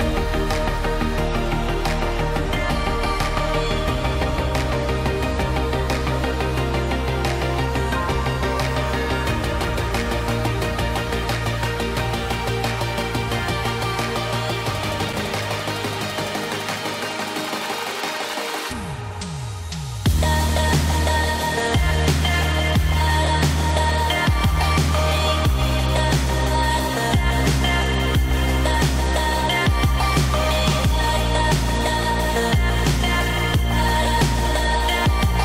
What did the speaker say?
(no speech)